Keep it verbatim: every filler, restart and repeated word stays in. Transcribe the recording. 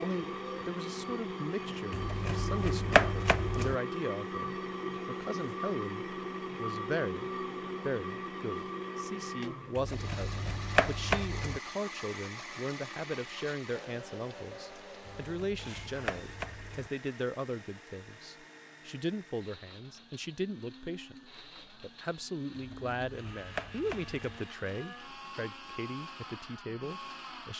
I mean, there was a sort of mixture of Sunday school and their idea of her, for Cousin Helen was very, very good. Cecy wasn't a cousin, but she and the Carr children were in the habit of sharing their aunts and uncles, and relations generally, as they did their other good things. She didn't fold her hands, and she didn't look patient, but absolutely glad and merry. "Do let me take up the tray," cried Katy at the tea table, as